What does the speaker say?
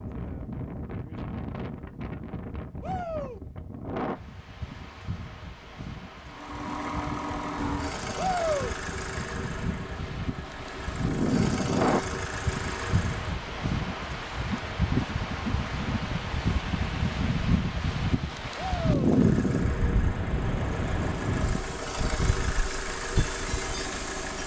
(no speech)